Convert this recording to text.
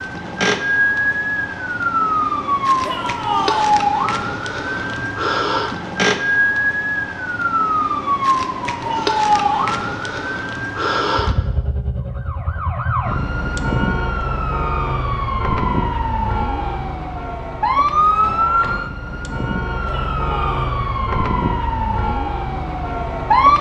(no speech)